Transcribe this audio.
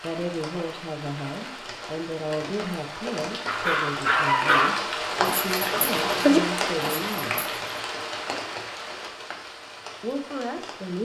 That every horse has a heart, and that all did have tails, so they became horse, which is Wolf for us,